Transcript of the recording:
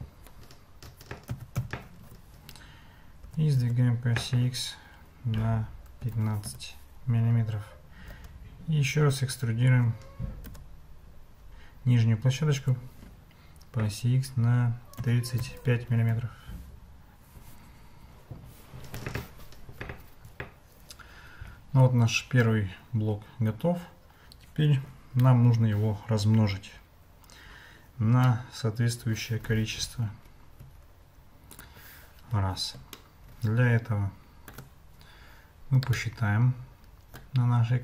И сдвигаем по оси X на 15 миллиметров. И еще раз экструдируем нижнюю площадочку по оси X на 35 миллиметров. Ну вот наш первый блок готов. Теперь нам нужно его размножить на соответствующее количество раз. Для этого мы посчитаем на нашей